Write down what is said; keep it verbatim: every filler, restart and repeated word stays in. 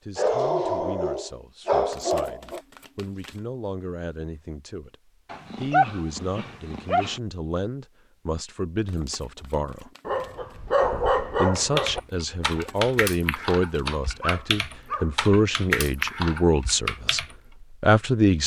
'Tis time to wean ourselves from society, when we can no longer add anything to it. He who is not in a condition to lend must forbid himself to borrow. In such as have already employed their most active and flourishing age in the world's service, after the